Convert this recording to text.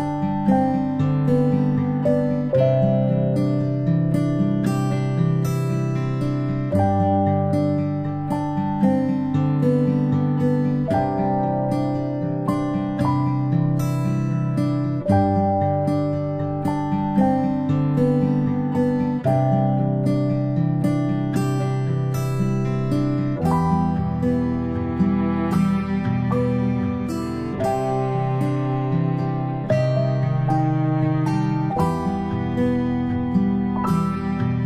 (no speech)